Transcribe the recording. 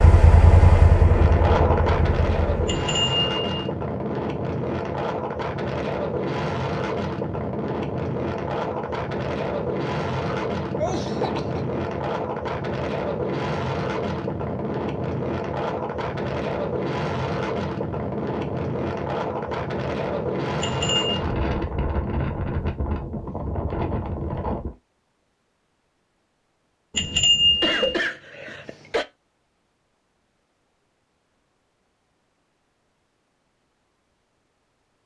(no speech)